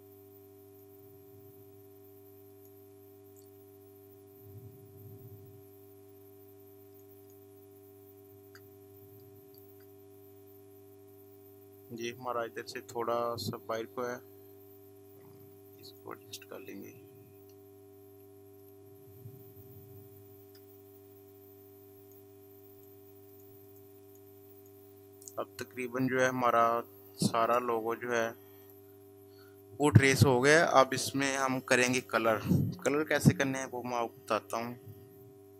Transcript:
ये हमारा इधर से थोड़ा सा बाहर को है, इसको एडजस्ट कर लेंगे। अब तकरीबन जो है हमारा सारा लोगो जो है वो ट्रेस हो गया। अब इसमें हम करेंगे कलर। कलर कैसे करने हैं वो मैं आपको बताता हूँ।